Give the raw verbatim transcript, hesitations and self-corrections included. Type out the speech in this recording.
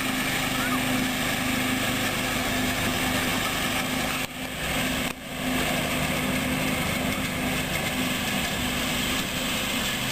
(no speech)